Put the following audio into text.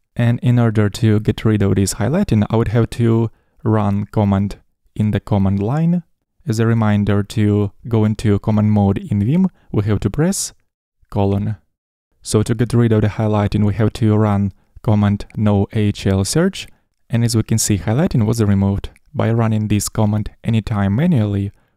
And in order to get rid of this highlighting, I would have to run command in the command line. As a reminder, to go into command mode in Vim, we have to press : So to get rid of the highlighting, we have to run command no-hl search, and as we can see, highlighting was removed. By running this command anytime manually,